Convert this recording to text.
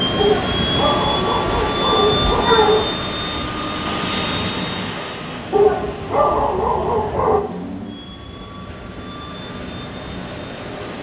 (no speech)